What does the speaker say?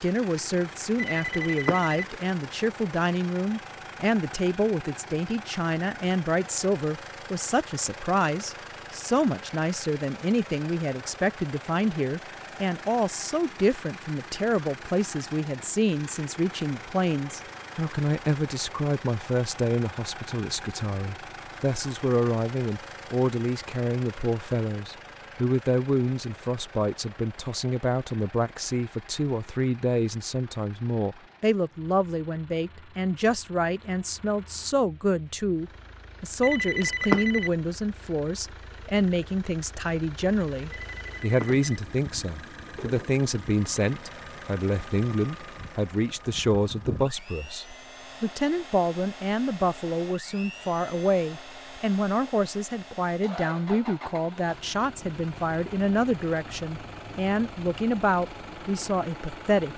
Dinner was served soon after we arrived, and the cheerful dining room and the table with its dainty china and bright silver was such a surprise. So much nicer than anything we had expected to find here, and all so different from the terrible places we had seen since reaching the plains. How can I ever describe my first day in the hospital at Scutari? Vessels were arriving and orderlies carrying the poor fellows, who with their wounds and frostbites had been tossing about on the Black Sea for 2 or 3 days and sometimes more. They looked lovely when baked, and just right, and smelled so good too. A soldier is cleaning the windows and floors, and making things tidy generally. He had reason to think so, for the things had been sent, had left England, had reached the shores of the Bosporus. Lieutenant Baldwin and the buffalo were soon far away, and when our horses had quieted down, we recalled that shots had been fired in another direction, and, looking about, we saw a pathetic